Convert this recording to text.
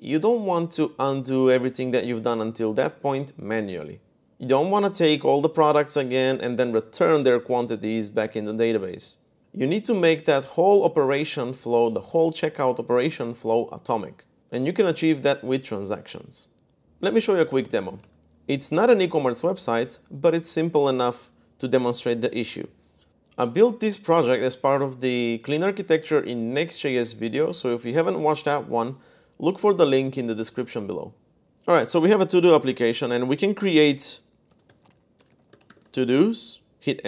You don't want to undo everything that you've done until that point manually. You don't want to take all the products again and then return their quantities back in the database. You need to make that whole operation flow, the whole checkout operation flow, atomic. And you can achieve that with transactions. Let me show you a quick demo. It's not an e-commerce website, but it's simple enough to demonstrate the issue. I built this project as part of the Clean Architecture in Next.js video, so if you haven't watched that one, look for the link in the description below. Alright, so we have a to-do application and we can create to-dos, hit